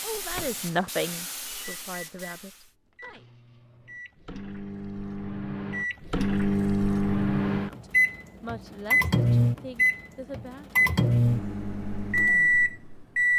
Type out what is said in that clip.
"Oh, that is nothing," replied the rabbit. "Hi." Much less did she think that the bathroom